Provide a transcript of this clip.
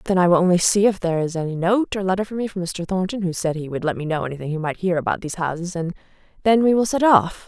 Then I will only see if there is any note or letter for me from Mr. Thornton, who said he would let me know anything he might hear about these houses, and then we will set off.